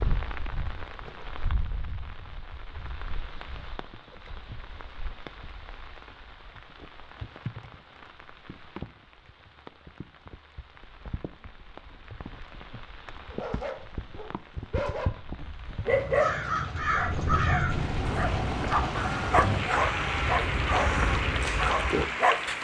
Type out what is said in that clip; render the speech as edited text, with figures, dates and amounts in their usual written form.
(no speech)